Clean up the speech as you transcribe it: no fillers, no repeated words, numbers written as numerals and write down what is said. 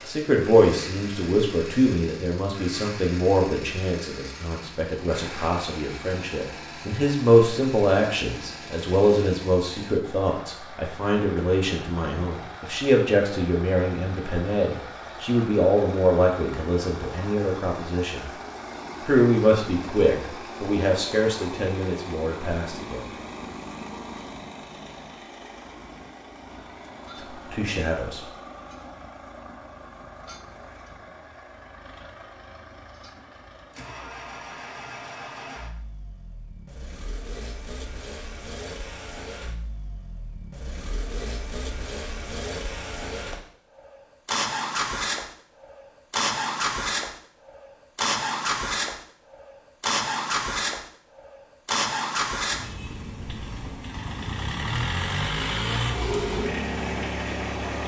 secret voice seems to whisper to me that there must be something more of the chance of this unexpected reciprocity of friendship. In his most simple actions, as well as in his most secret thoughts, I find a relation to my own. If she objects to your marrying M. de Penay, she would be all the more likely to listen to any other proposition. True, we must be quick, for we have scarcely 10 minutes more to pass together. Two shadows.